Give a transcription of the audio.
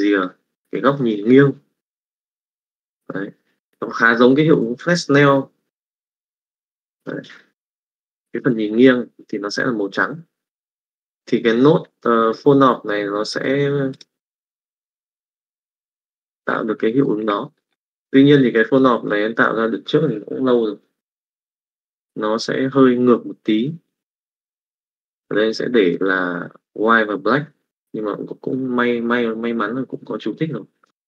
rìa, cái góc nhìn nghiêng. Đấy. Nó khá giống cái hiệu ứng Fresnel. Đấy. Cái phần nhìn nghiêng thì nó sẽ là màu trắng. Thì cái nốt phone knob này nó sẽ tạo được cái hiệu ứng đó. Tuy nhiên thì cái phone knob này em tạo ra được trước thì cũng lâu rồi. Nó sẽ hơi ngược một tí. Ở đây sẽ để là white và black. Nhưng mà cũng may mắn là cũng có chú thích rồi.